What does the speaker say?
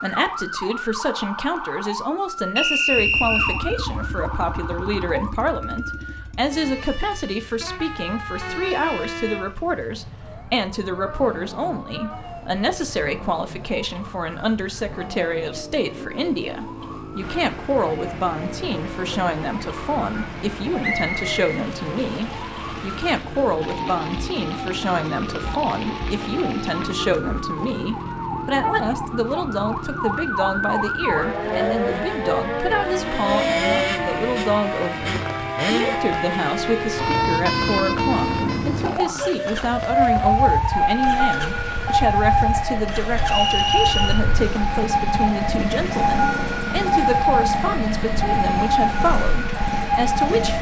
An aptitude for such encounters is almost a necessary qualification for a popular leader in Parliament, as is a capacity for speaking for 3 hours to the reporters, and to the reporters only, a necessary qualification for an Under-Secretary of State for India. You can't quarrel with Bonteen for showing them to Fawn, if you intend to show them to me. You can't quarrel with Bonteen for showing them to Fawn, if you intend to show them to me. But at last the little dog took the big dog by the ear, and then the big dog put out his paw and knocked the little dog over. He entered the house with the Speaker at 4 o'clock, and took his seat without uttering a word to any man, which had reference to the direct altercation that had taken place between the 2 gentlemen, and to the correspondence between them which had followed, as to which